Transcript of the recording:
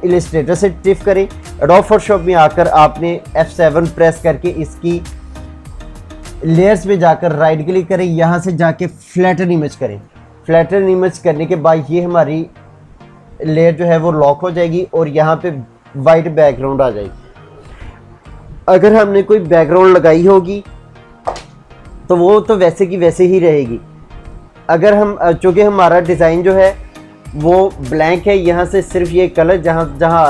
Illustrator से tiff करें। Adobe Photoshop में आकर आपने F7 प्रेस करके इसकी लेयर्स में जाकर राइट क्लिक करें, यहाँ से जाके फ्लैटन इमेज करें। फ्लैटन इमेज करने के बाद ये हमारी लेयर जो है वो लॉक हो जाएगी और यहाँ पे वाइट बैकग्राउंड आ जाएगी। अगर हमने कोई बैकग्राउंड लगाई होगी तो वो तो वैसे की वैसे ही रहेगी। अगर हम चूँकि हमारा डिज़ाइन जो है वो ब्लैंक है, यहाँ से सिर्फ ये कलर जहाँ